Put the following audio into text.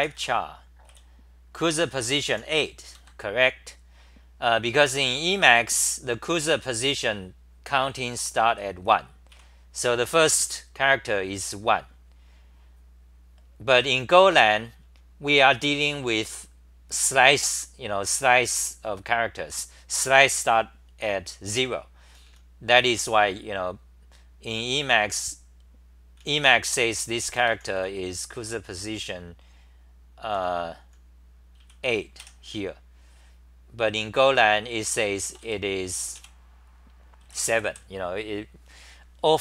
chart. Cruiser position 8, correct? Because in Emacs, the cruiser position counting start at 1. So the first character is 1. But in Golang, we are dealing with slice of characters. Slice start at 0. That is why, in Emacs says this character is cruiser position 8 here. But in Golang, it says it is 7.